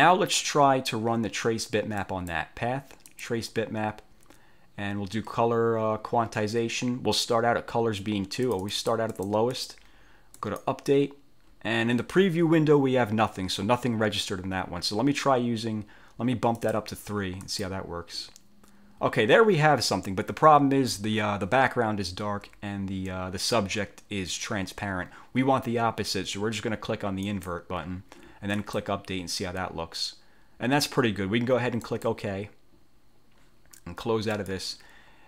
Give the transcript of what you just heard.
Now let's try to run the trace bitmap on that. Path, trace bitmap, and we'll do color quantization. We'll start out at colors being 2, or we start out at the lowest. Go to update, and in the preview window we have nothing, so nothing registered in that one. So let me bump that up to 3 and see how that works. Okay, there we have something, but the problem is the background is dark and the subject is transparent. We want the opposite, so we're just going to click on the invert button and then click update and see how that looks. And that's pretty good. We can go ahead and click OK and close out of this.